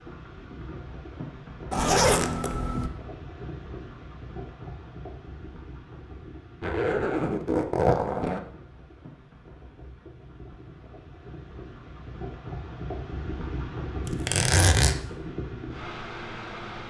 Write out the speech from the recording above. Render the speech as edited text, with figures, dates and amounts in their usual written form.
(no speech)